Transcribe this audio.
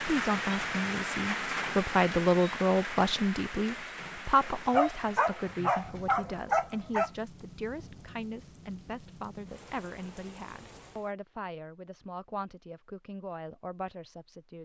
"Please don't ask me, Lucy," replied the little girl, blushing deeply. "Papa always has a good reason for what he does, and he is just the dearest, kindest, and best father that ever anybody had." Over the fire with a small quantity of cooking oil or butter substitute.